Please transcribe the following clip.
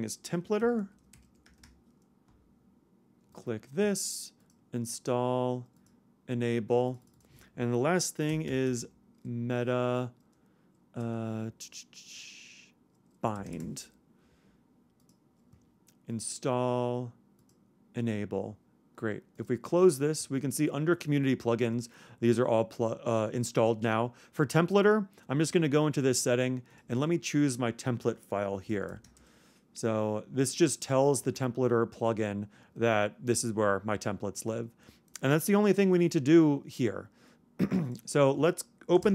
is templater. Click this, install, enable. And the last thing is meta bind. Install, enable. Great. If we close this, we can see under community plugins, these are all installed now. For templater, I'm just going to go into this setting and let me choose my template file here. So this just tells the templater plugin that this is where my templates live. And that's the only thing we need to do here. So let's open